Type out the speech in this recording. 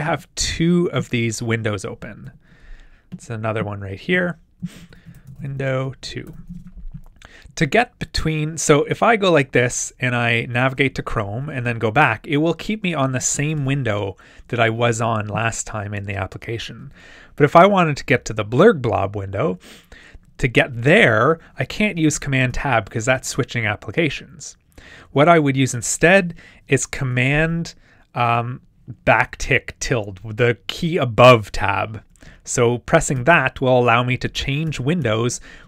have 2 of these windows open. It's another one right here. Window 2. To get between, so if I go like this and I navigate to Chrome and then go back, it will keep me on the same window that I was on last time in the application. But if I wanted to get to the Blurg Blob window, to get there, I can't use Command Tab because that's switching applications. What I would use instead is Command backtick tilde, the key above Tab. So pressing that will allow me to change windows